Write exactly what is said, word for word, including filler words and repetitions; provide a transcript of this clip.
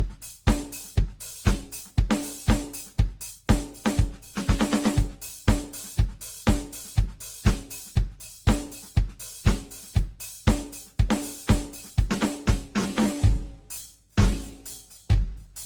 (no speech)